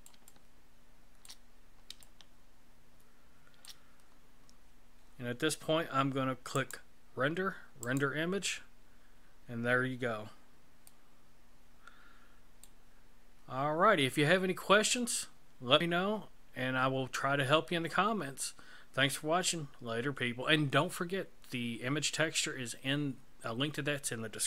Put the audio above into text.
And at this point, I'm going to click render image, and there you go. Alrighty, if you have any questions, let me know, and I will try to help you in the comments. Thanks for watching. Later, people. And don't forget, the image texture is in a link to that's in the description.